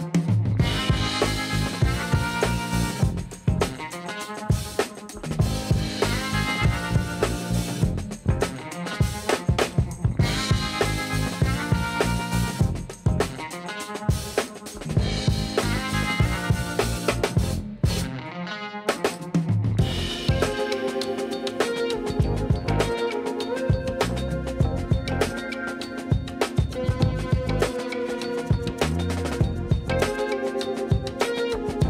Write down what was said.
(no speech)